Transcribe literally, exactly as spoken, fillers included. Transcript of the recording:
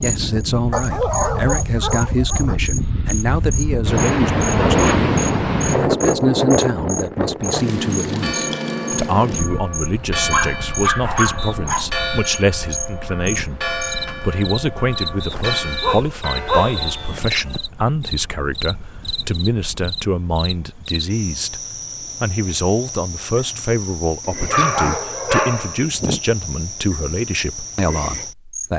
Yes, it's all right. Eric has got his commission, and now that he has arranged matters with me, he has business in town that must be seen to at once. To argue on religious subjects was not his province, much less his inclination, but he was acquainted with a person qualified by his profession and his character to minister to a mind diseased, and he resolved on the first favourable opportunity to introduce this gentleman to her ladyship.